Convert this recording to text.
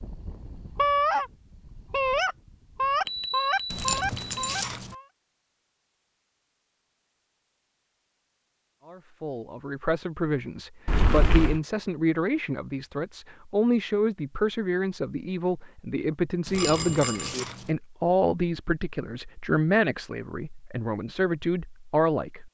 Are full of repressive provisions, but the incessant reiteration of these threats only shows the perseverance of the evil and the impotency of the government. In all these particulars, Germanic slavery and Roman servitude are alike.